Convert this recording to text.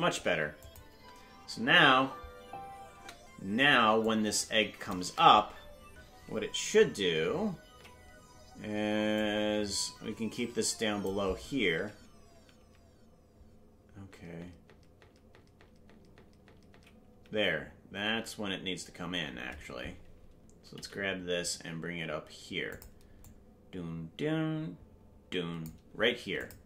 Much better. So now when this egg comes up, what it should do is we can keep this down below here. Okay. There. That's when it needs to come in, actually. So let's grab this and bring it up here. Doon, doon, doon. Right here.